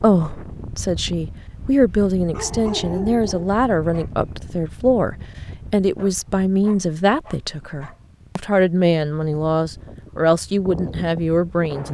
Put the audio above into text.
"Oh," said she, "we are building an extension, and there is a ladder running up to the 3rd floor, and it was by means of that they took her." "Soft-hearted man, Moneylaws, or else you wouldn't have your brains